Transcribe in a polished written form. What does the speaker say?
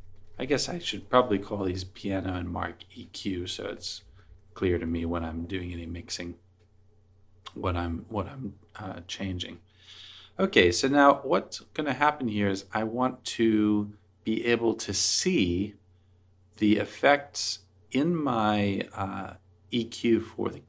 I guess I should probably call these piano and mark EQ so it's clear to me when I'm doing any mixing, what I'm changing. Okay, so now what's going to happen here is I want to be able to see the effects in my EQ for the